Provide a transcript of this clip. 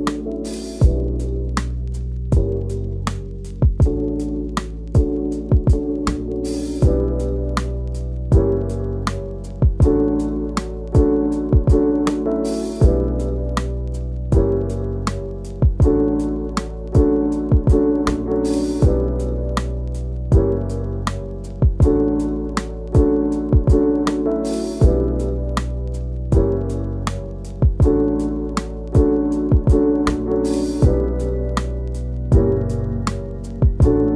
(no speech)